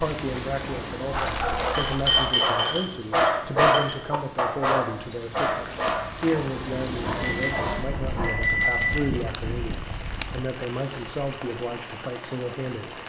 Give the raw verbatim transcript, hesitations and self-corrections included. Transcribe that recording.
Parthians afterwards had also sent a messenger to their own city to beg them to come with their whole army to their assistance, fearing that the army of Maurotus might not be able to pass through the Acarnanians, and that they might themselves be obliged to fight single-handed